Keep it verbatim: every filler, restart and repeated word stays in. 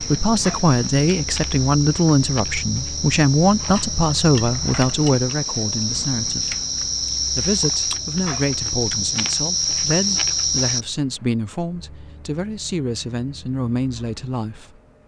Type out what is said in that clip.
We passed a quiet day, excepting one little interruption, which I am warned not to pass over without a word of record in this narrative. The visit, of no great importance in itself, led, as I have since been informed, to very serious events in Romain's later life.